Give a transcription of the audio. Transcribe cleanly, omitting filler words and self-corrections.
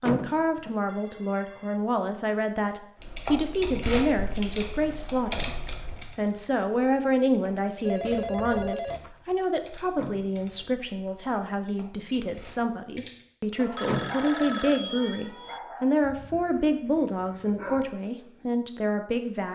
On carved marble to Lord Cornwallis I read that he defeated the Americans with great slaughter. And so, wherever in England I see a beautiful monument, I know that probably the inscription will tell how he defeated somebody. To be truthful, it is a big brewery, and there are 4 big bulldogs in the courtway, and there are big vats